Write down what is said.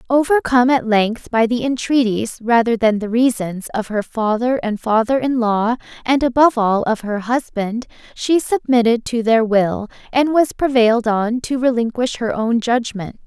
overcome at length by the entreaties rather than the reasons of her father and father-in-law, and above all of her husband, she submitted to their will, and was prevailed on to relinquish her own judgment.